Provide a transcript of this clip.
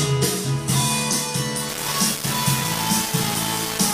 (no speech)